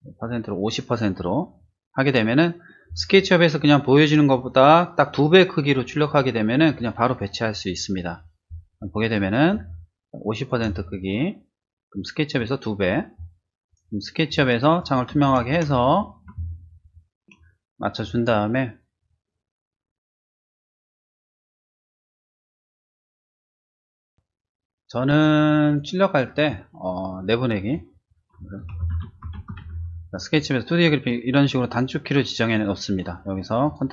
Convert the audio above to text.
퍼센트로 50%로 하게 되면은 스케치업에서 그냥 보여주는 것보다 딱 2배 크기로 출력하게 되면은 그냥 바로 배치할 수 있습니다. 보게 되면은 50% 크기, 그럼 스케치업에서 2배, 그럼 스케치업에서 창을 투명하게 해서 맞춰준 다음에 저는 출력할 때 내보내기, 스케치업에서 2D 그래픽 이런 식으로 단축키로 지정해 놓습니다. 여기서